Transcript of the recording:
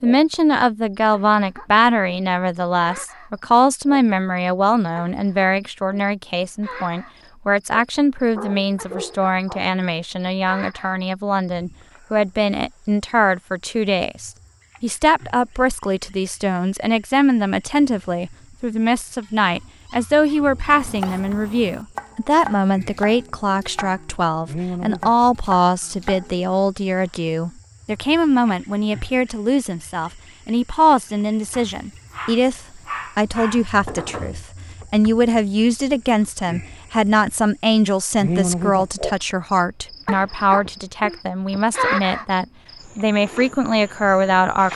The mention of the galvanic battery, nevertheless, recalls to my memory a well-known and very extraordinary case in point where its action proved the means of restoring to animation a young attorney of London who had been interred for 2 days. He stepped up briskly to these stones and examined them attentively through the mists of night, as though he were passing them in review. At that moment the great clock struck 12, and all paused to bid the old year adieu. There came a moment when he appeared to lose himself, and he paused in indecision. "Edith, I told you half the truth, and you would have used it against him had not some angel sent this girl to touch your heart." In our power to detect them, we must admit that they may frequently occur without our